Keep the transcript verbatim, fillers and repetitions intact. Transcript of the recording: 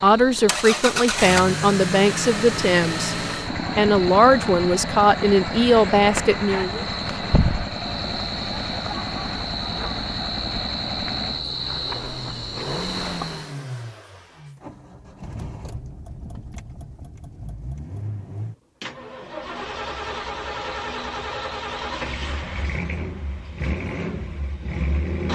Otters are frequently found on the banks of the Thames, and a large one was caught in an eel basket near.